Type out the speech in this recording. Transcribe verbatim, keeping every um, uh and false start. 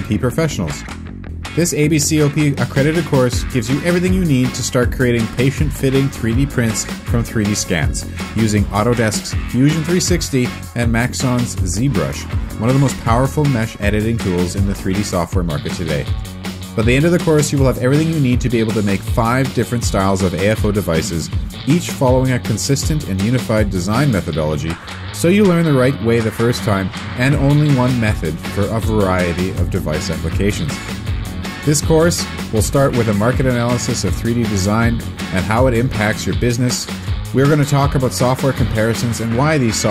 P Professionals. This A B C O P accredited course gives you everything you need to start creating patient-fitting three D prints from three D scans using Autodesk's Fusion three sixty and Maxon's ZBrush, one of the most powerful mesh editing tools in the three D software market today. By the end of the course, you will have everything you need to be able to make five different styles of A F O devices, each following a consistent and unified design methodology, so you learn the right way the first time and only one method for a variety of device applications. This course will start with a market analysis of three D design and how it impacts your business. We're going to talk about software comparisons and why these software